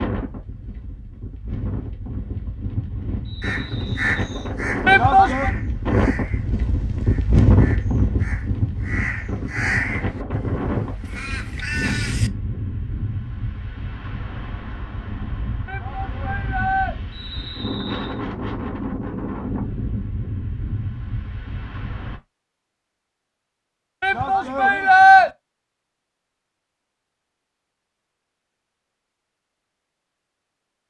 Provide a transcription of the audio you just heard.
(no speech)